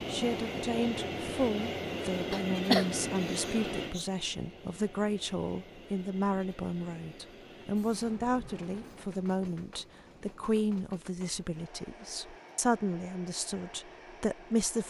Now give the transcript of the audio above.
She had obtained full, though by no means undisputed, possession of the Great Hall in the Marylebone Road, and was undoubtedly, for the moment, the queen of the Disabilities. Suddenly understood that Mr.